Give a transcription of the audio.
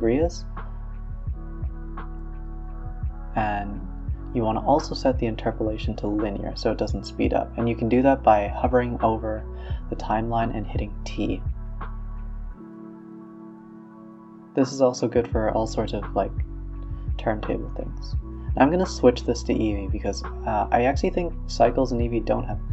Rias. And you want to also set the interpolation to linear so it doesn't speed up. And you can do that by hovering over the timeline and hitting T. This is also good for all sorts of like turntable things. I'm going to switch this to Eevee because I actually think Cycles and Eevee don't have